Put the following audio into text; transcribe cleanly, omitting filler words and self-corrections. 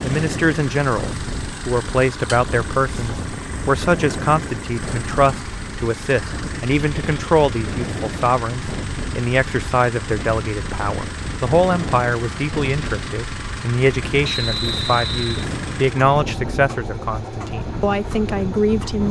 The ministers and generals who were placed about their persons were such as Constantine could trust to assist and even to control these youthful sovereigns in the exercise of their delegated power. The whole empire was deeply interested in the education of these 5 youths, the acknowledged successors of Constantine. Oh, I think I grieved him